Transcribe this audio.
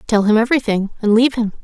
Tell him everything and leave him.